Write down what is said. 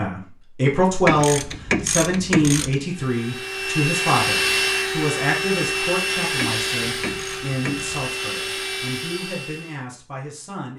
April 12, 1783, to his father, who was active as court chapelmeister in Salzburg, and who had been asked by his son